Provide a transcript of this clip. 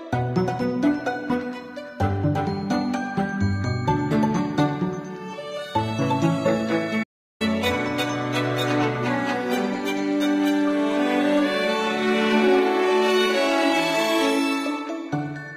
(no speech)